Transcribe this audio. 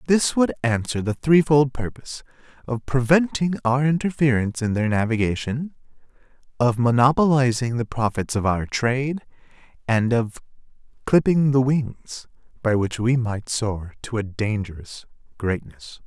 This would answer the threefold purpose of preventing our interference in their navigation, of monopolizing the profits of our trade, and of clipping the wings by which we might soar to a dangerous greatness.